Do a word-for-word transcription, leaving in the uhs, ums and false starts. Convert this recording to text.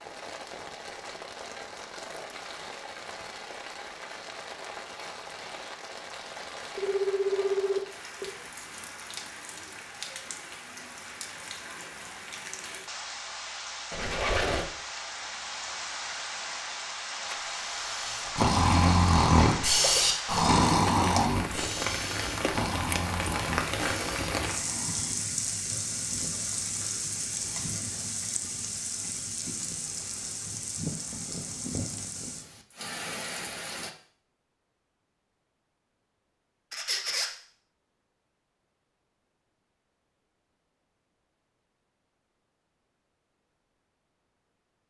(no speech)